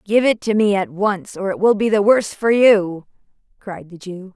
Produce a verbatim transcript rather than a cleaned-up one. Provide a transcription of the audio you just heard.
"Give it to me at once, or it will be the worse for you," cried the Jew.